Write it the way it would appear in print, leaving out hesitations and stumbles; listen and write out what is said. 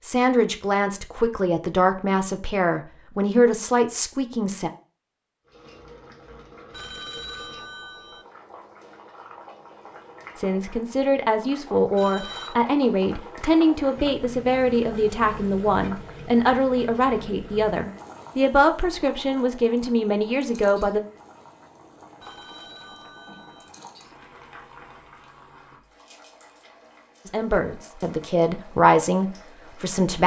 Sandridge glanced quickly at the dark mass of pear when he heard a slight squeaking sound. Considered as useful, or, at any rate, tending to abate the severity of the attack in the one, and utterly eradicate the other. The above prescription was given to me many years ago by the and birds, said the kid, rising, for some tobacco.